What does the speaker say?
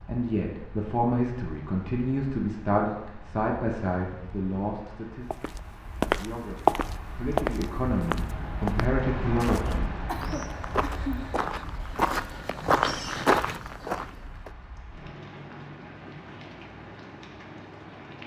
And yet, the former history continues to be studied side by side with the laws of statistics, geography, political economy, comparative theology.